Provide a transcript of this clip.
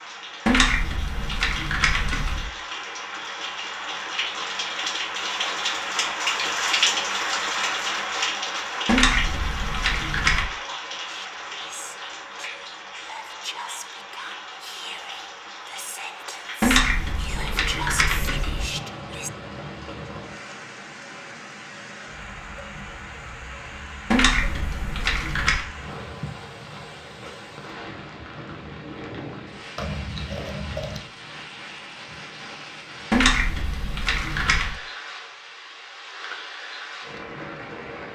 (no speech)